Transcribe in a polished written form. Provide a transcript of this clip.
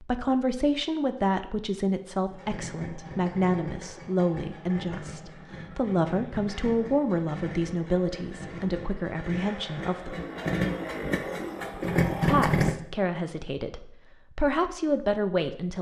by conversation with that which is in itself excellent, magnanimous, lowly, and just, the lover comes to a warmer love of these nobilities, and a quicker apprehension of them. Perhaps, Kara hesitated, perhaps you had better wait until